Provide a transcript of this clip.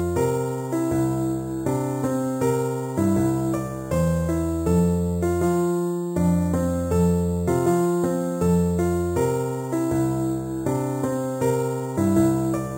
(no speech)